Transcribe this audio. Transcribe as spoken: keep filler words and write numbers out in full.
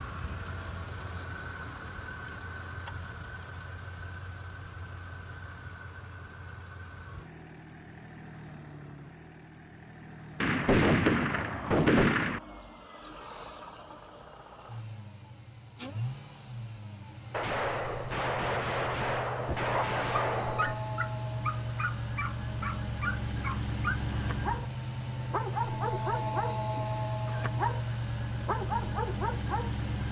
(no speech)